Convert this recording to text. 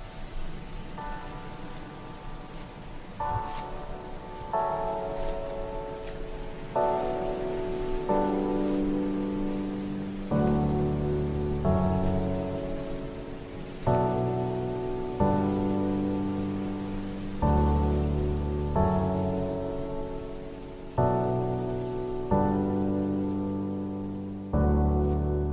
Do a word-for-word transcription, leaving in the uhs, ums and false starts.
(no speech)